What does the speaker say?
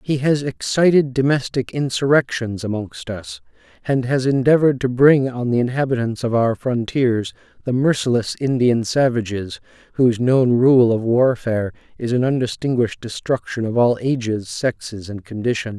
He has excited domestic insurrections amongst us, and has endeavored to bring on the inhabitants of our frontiers the merciless Indian savages, whose known rule of warfare is an undistinguished destruction of all ages, sexes, and conditions.